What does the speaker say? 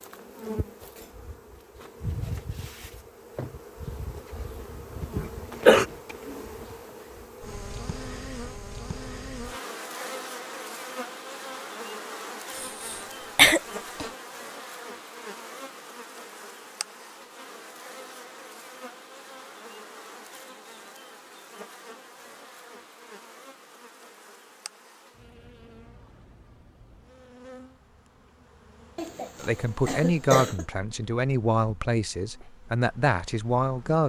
They can put any garden plants into any wild places, and that is wild garden.